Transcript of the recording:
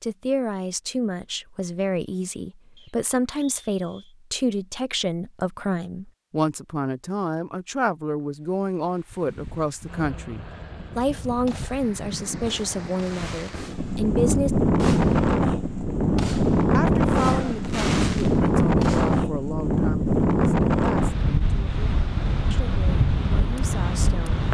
To theorize too much was very easy, but sometimes fatal to detection of crime. Once upon a time, a traveler was going on foot across the country. Lifelong friends are suspicious of one another. In business, after following the captain's footprints on the ground for a long time,